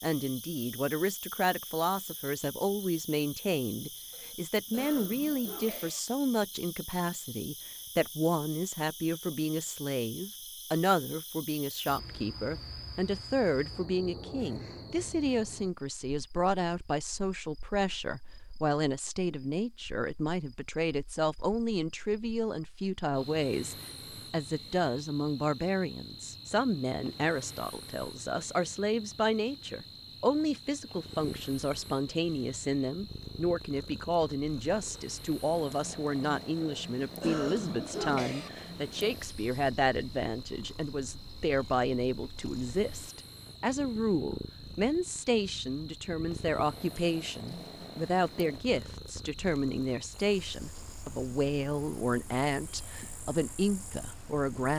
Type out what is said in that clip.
and indeed what aristocratic philosophers have always maintained, is that men really differ so much in capacity that one is happier for being a slave, another for being a shopkeeper, and a third for being a king. This idiosyncrasy is brought out by social pressure, while in a state of nature it might have betrayed itself only in trivial and futile ways, as it does among barbarians. Some men, Aristotle tells us, are slaves by nature. Only physical functions are spontaneous in them, nor can it be called an injustice to all of us who are not Englishmen of Queen Elizabeth's time that Shakespeare had that advantage and was thereby enabled to exist. As a rule, men's station determines their occupation, without their gifts determining their station, of a whale or an ant, of an Inca or a